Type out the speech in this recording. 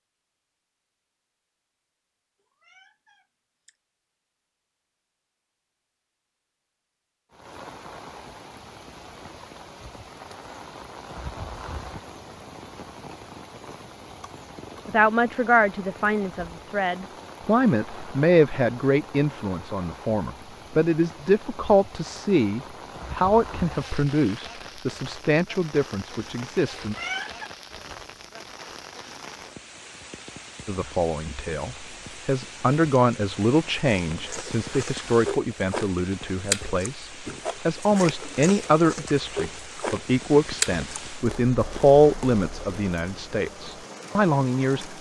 Without much regard to the fineness of the thread. Climate may have had great influence on the former, but it is difficult to see how it can have produced the substantial difference which exists in the following tale has undergone as little change since the historical events alluded to had place as almost any other district of equal extent within the whole limits of the United States. My long years